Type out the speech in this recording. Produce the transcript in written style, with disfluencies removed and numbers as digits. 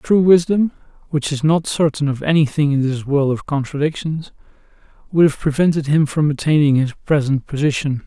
True wisdom, which is not certain of anything in this world of contradictions, would have prevented him from attaining his present position.